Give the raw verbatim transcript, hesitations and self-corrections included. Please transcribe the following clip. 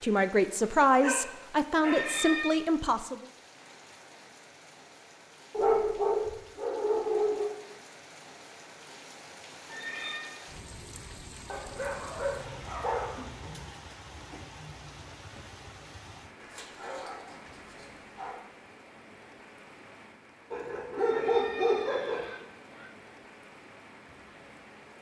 To my great surprise, I found it simply impossible.